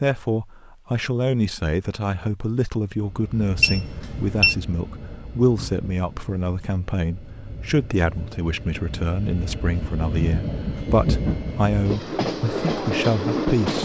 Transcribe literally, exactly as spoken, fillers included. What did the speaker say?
Therefore I shall only say that I hope a little of your good nursing, with ass's milk, will set me up for another campaign, should the Admiralty wish me to return in the spring for another year. But, I own, I think we shall have peace.